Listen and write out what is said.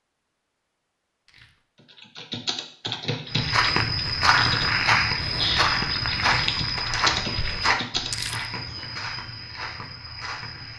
(no speech)